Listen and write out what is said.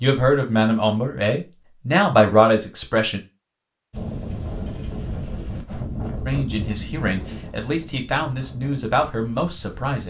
You have heard of Madame Ombre, eh? Now by Roddy's expression strange in his hearing, at least he found this news about her most surprising.